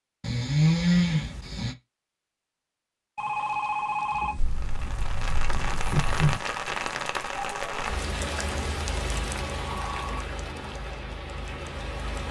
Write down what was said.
(no speech)